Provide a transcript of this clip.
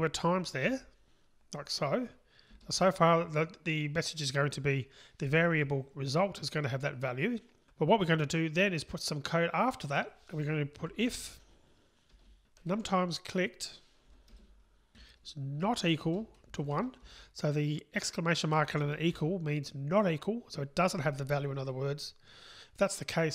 times there, like so. So far, the message is going to be the variable result is going to have that value. But what we're going to do then is put some code after that, and we're going to put if num times clicked is not equal to 1. So the exclamation mark and an equal means not equal, so it doesn't have the value, in other words. If that's the case,